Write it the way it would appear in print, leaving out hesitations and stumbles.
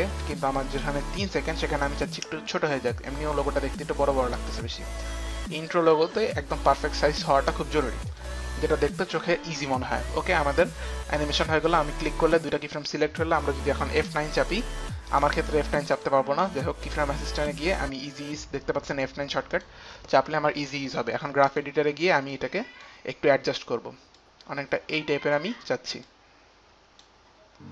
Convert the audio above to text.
কিন্তু আমার যেখানে 3 সেকেন্ড সেখানে আমি চাচ্ছি একটু ছোট হয়ে যাক, এমনিও লোগোটা দেখতে একটু বড় বড় লাগতেছে বেশি। ইন্ট্রো লোগোতে একদম পারফেক্ট সাইজ হওয়াটা খুব জরুরি, যেটা দেখতে চোখে ইজি মনে হয়। ওকে, আমাদের অ্যানিমেশন হয়ে গেল। আমি ক্লিক করলে 2টা কিফ্রেম সিলেক্ট হলো। আমরা যদি এখন F9 চাপি, আমার ক্ষেত্রে F9 চাপতে পারবো না, যাই হোক কিফ্রেম অ্যাসিস্ট্যান্টে গিয়ে আমি ইজি ইজ দেখতে পাচ্ছেন F9 শর্টকাট চাপলে আমার ইজি ইজ হবে। এখন গ্রাফ এডিটরে গিয়ে আমি এটাকে একটু অ্যাডজাস্ট করব, অনেকটা এই টাইপের আমি চাচ্ছি।